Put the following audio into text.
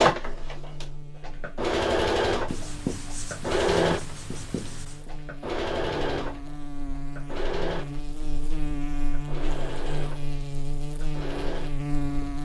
(no speech)